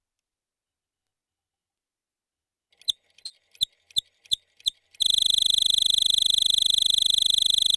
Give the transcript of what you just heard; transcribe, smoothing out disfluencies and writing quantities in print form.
(no speech)